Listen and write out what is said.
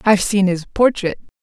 I've seen his portrait.